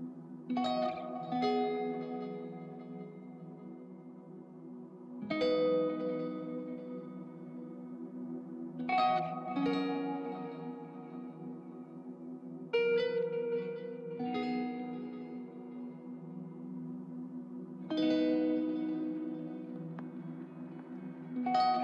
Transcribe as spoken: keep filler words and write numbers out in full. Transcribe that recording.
(no speech)